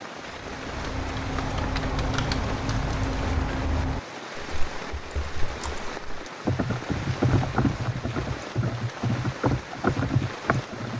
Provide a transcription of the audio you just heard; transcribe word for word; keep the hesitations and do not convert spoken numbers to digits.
(no speech)